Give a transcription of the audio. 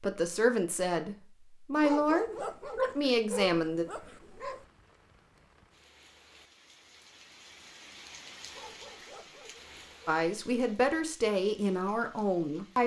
But the servant said, "My lord, let me examine the..." We had better stay in our own.